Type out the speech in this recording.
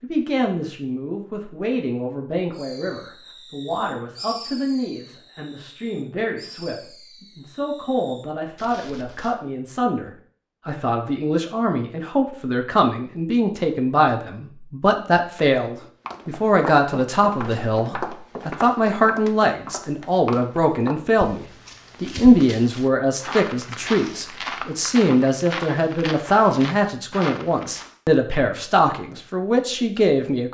We began this remove with wading over Bankway River. The water was up to the knees, and the stream very swift, and so cold that I thought it would have cut me in sunder. I thought of the English army, and hoped for their coming, and being taken by them. But that failed. Before I got to the top of the hill, I thought my heart and legs, and all would have broken and failed me. The Indians were as thick as the trees. It seemed as if there had been 1,000 hatchets going at once. I did a pair of stockings, for which she gave me a